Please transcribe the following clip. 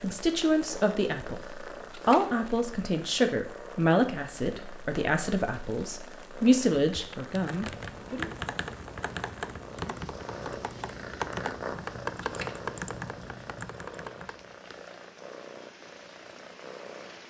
Constituents of the apple. All apples contain sugar, malic acid, or the acid of apples, mucilage, or gum,